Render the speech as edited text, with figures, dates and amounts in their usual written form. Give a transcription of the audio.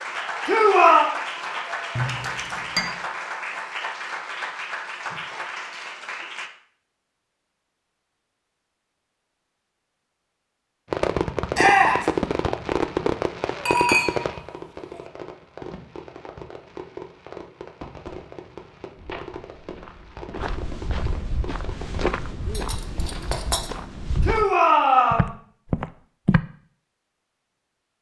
2-1.